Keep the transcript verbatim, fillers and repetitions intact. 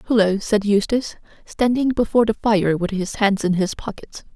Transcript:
"Hello," said Eustace, standing before the fire with his hands in his pockets.